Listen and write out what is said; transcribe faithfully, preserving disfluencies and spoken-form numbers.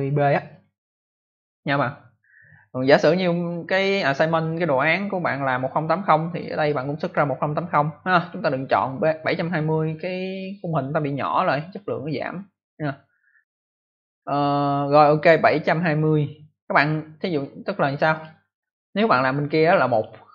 B á nha mà. Còn giả sử như cái assignment, cái đồ án của bạn là một không tám không thì ở đây bạn cũng xuất ra một không tám không ha. Chúng ta đừng chọn bảy trăm hai mươi, cái khung hình ta bị nhỏ rồi, chất lượng nó giảm nha. Ờ, rồi ok bảy trăm hai mươi các bạn, thí dụ tức là sao, nếu bạn làm bên kia là một